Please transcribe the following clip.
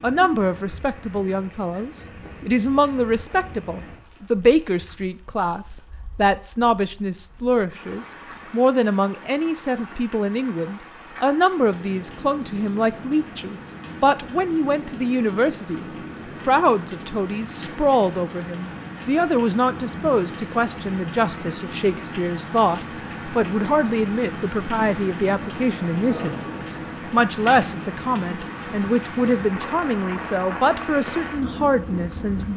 "A number of respectable young fellows. It is among the respectable, the Baker Street class, that Snobbishness flourishes, more than among any set of people in England. A number of these clung to him like leeches. But when he went to the University, crowds of toadies sprawled over him." The other was not disposed to question the justice of Shakespeare's thought, but would hardly admit the propriety of the application in this instance, much less of the comment, and which would have been charmingly so but for a certain hardness and